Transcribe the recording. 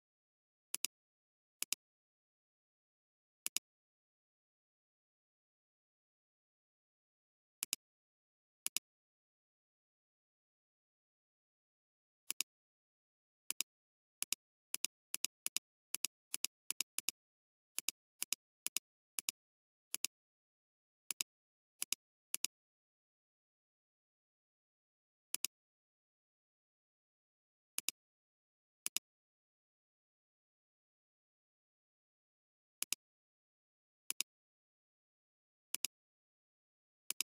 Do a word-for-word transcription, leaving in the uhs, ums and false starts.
(no speech)